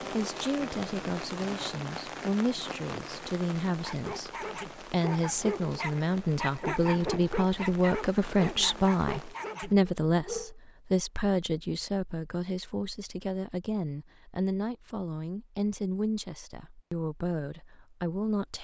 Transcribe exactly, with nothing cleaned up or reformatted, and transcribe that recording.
His geodetic observations were mysteries to the inhabitants, and his signals on the mountain top were believed to be part of the work of a French spy. Nevertheless, this perjured usurper got his forces together again, and the night following entered Winchester. Your abode I will not